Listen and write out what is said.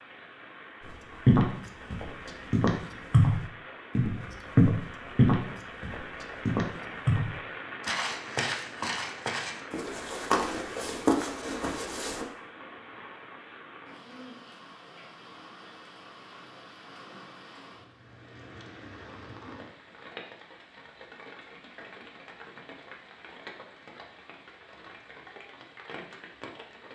(no speech)